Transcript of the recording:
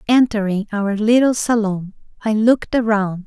Entering our little salon, I looked around.